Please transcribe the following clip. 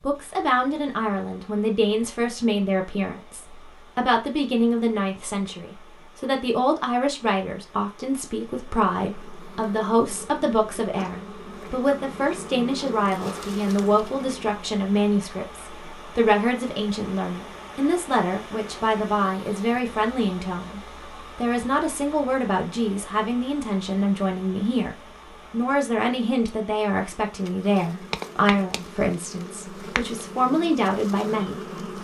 Books abounded in Ireland when the Danes first made their appearance, about the beginning of the 9th century, so that the old Irish writers often speak with pride of the hosts of the Books of Erin. But with the first Danish arrivals began the woeful destruction of manuscripts, the records of ancient learning. In this letter, which, by the by, is very friendly in tone, there is not a single word about G's having the intention of joining me here, nor is there any hint that they are expecting me there, Ireland, for instance, which was formerly doubted by many,